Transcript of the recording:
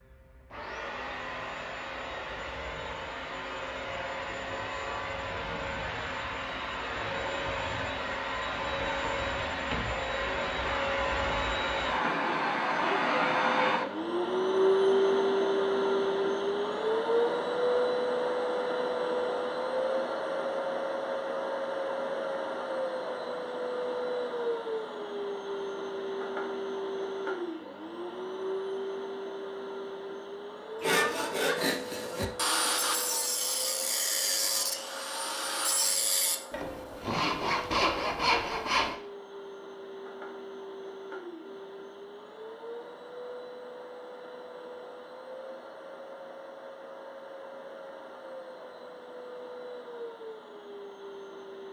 (no speech)